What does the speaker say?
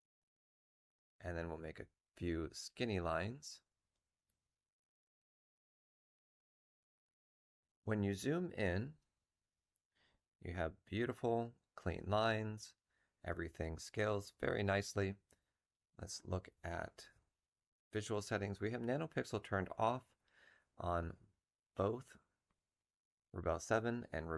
And then we'll make a few skinny lines. When you zoom in, you have beautiful, clean lines. Everything scales very nicely. Let's look at visual settings. We have NanoPixel turned off on both Rebelle 7 and